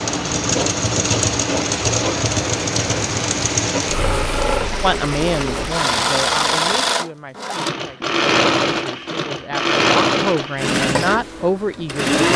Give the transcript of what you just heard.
Want a man this morning, so I'll miss you in my free after program and not overeager.